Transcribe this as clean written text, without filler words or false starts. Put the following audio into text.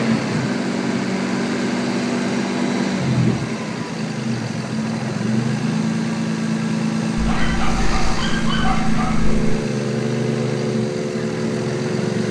(no speech)